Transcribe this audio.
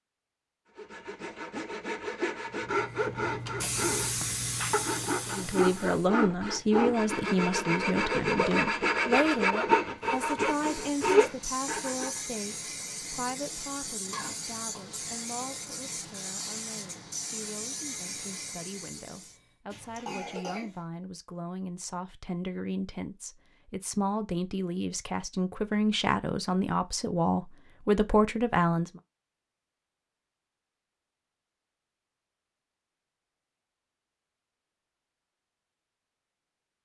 To leave her alone thus, he realized that he must lose no time in doing. Later, as the tribe enters the pastoral state, private property is established and laws for its care are made. He rose and went to his study window, outside of which a young vine was glowing in soft, tender green tints, its small, dainty leaves casting quivering shadows on the opposite wall, where the portrait of Alan's mother.